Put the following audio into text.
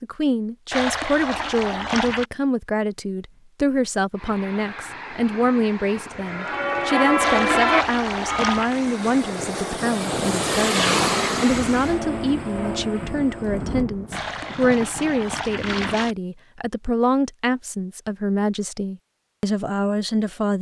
The queen, transported with joy and overcome with gratitude, threw herself upon their necks and warmly embraced them. She then spent several hours admiring the wonders of the palace and its gardens, and it was not until evening that she returned to her attendants, who were in a serious state of anxiety at the prolonged absence of Her Majesty. Of ours and the Father,